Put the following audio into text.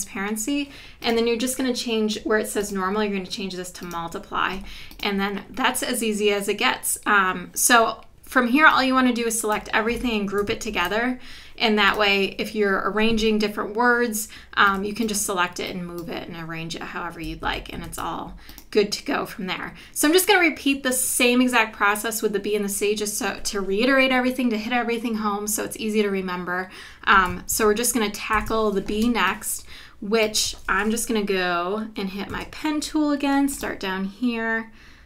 transparency, and then you're just going to change where it says normal, you're going to change this to multiply, and then that's as easy as it gets. So from here, all you want to do is select everything and group it together, and that way if you're arranging different words, you can just select it and move it and arrange it however you'd like, and it's all good to go from there. So I'm just going to repeat the same exact process with the B and the C, just so to reiterate everything, to hit everything home so it's easy to remember. So we're just going to tackle the B next, which I'm just going to go and hit my pen tool again, start down here,